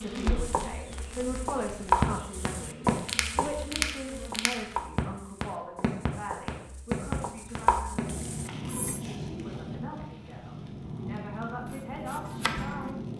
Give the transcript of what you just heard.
They would follow some country memories, for which Mrs. Merrill's Uncle Bob and Mrs. Valley would contribute to my family. He was a Penelope girl. He never held up his head after she found.